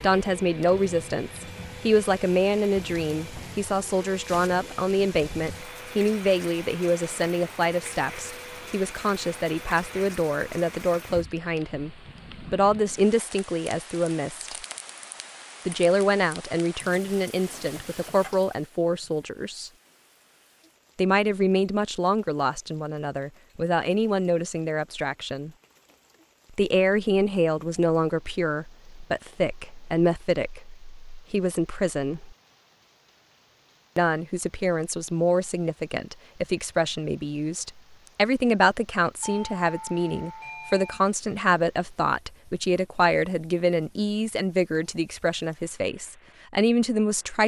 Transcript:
Dantes made no resistance. He was like a man in a dream. He saw soldiers drawn up on the embankment. He knew vaguely that he was ascending a flight of steps. He was conscious that he passed through a door and that the door closed behind him, but all this indistinctly as through a mist. The jailer went out and returned in an instant with a corporal and 4 soldiers. They might have remained much longer lost in one another, without anyone noticing their abstraction. The air he inhaled was no longer pure, but thick and mephitic. He was in prison. None whose appearance was more significant, if the expression may be used. Everything about the Count seemed to have its meaning, for the constant habit of thought which he had acquired had given an ease and vigor to the expression of his face, and even to the most trifling